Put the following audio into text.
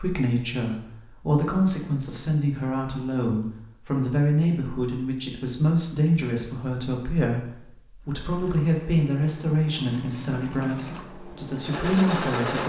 weak nature, or the consequence of sending her out alone, from the very neighbourhood in which it was most dangerous for her to appear, would probably have been the restoration of Miss Sally Brass to the supreme authority